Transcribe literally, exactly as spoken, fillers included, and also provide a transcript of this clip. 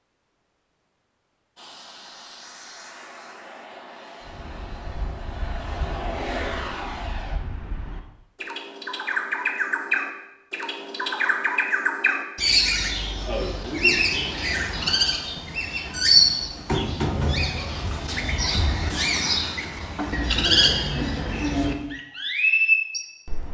Oh,